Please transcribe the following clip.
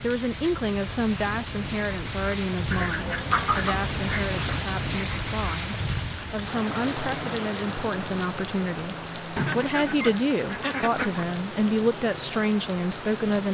There was an inkling of some vast inheritance already in his mind, a vast inheritance that perhaps Mrs. Bond, of some unprecedented importance and opportunity. What had he to do? Brought to them, and be looked at strangely and spoken of in